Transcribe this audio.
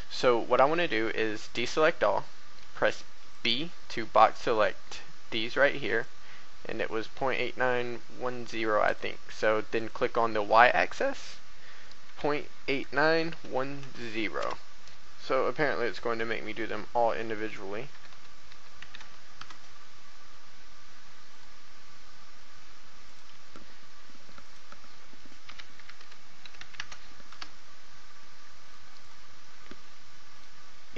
So what I want to do is deselect all, press B to box select these right here, and it was 0.8910 I think. So then click on the y-axis, 0.8910. So apparently it's going to make me do them all individually.